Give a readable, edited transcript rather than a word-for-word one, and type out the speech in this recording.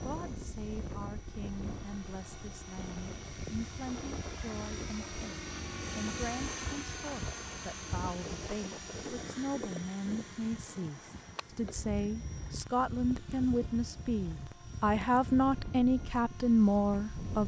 God save our King, and bless this land In plenty, joy, and faith, And grant henceforth that foul debate 'Twixt noble men may cease. Did say, Scotland can witness be, I have not any captain more Of